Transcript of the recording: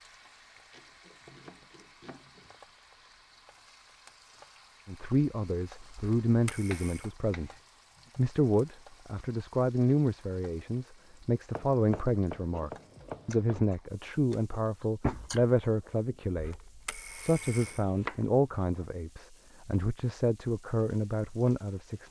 In 3 others, the rudimentary ligament was present. Mr. Wood, after describing numerous variations, makes the following pregnant remark: of his neck a true and powerful levator claviculae, such as is found in all kinds of apes, and which is said to occur in about 1 out of 16